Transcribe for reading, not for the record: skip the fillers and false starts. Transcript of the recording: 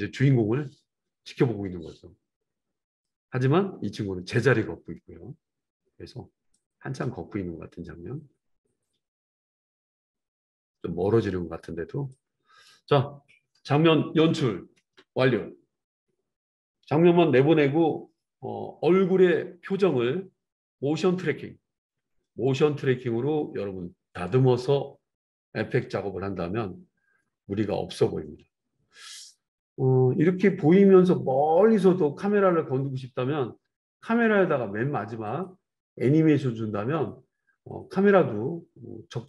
주인공을 지켜보고 있는 거죠. 하지만 이 친구는 제자리 걷고 있고요. 그래서 한참 걷고 있는 것 같은 장면. 좀 멀어지는 것 같은데도. 자, 장면 연출 완료. 장면만 내보내고 얼굴의 표정을 모션 트래킹으로 여러분 다듬어서 에펙트 작업을 한다면 무리가 없어 보입니다. 이렇게 보이면서 멀리서도 카메라를 건드고 싶다면 카메라에다가 맨 마지막 애니메이션 준다면 카메라도